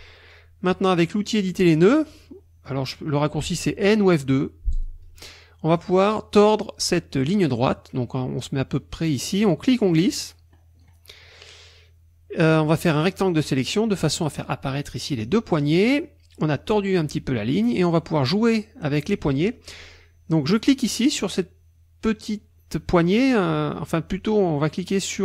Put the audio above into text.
Maintenant, avec l'outil éditer les nœuds, alors le raccourci c'est N ou F2, on va pouvoir tordre cette ligne droite. Donc on se met à peu près ici, on clique, on glisse. On va faire un rectangle de sélection de façon à faire apparaître ici les deux poignées. On a tordu un petit peu la ligne et on va pouvoir jouer avec les poignées. Donc je clique ici sur cette petite poignée, enfin plutôt on va cliquer sur